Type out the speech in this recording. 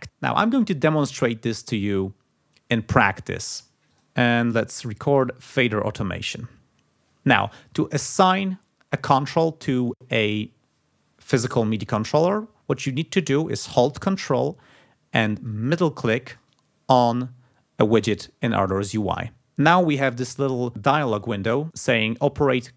Now I'm going to demonstrate this to you in practice. And let's record fader automation. Now, to assign a control to a physical MIDI controller, what you need to do is hold Control and middle click on a widget in Ardour's UI. Now we have this little dialog window saying operate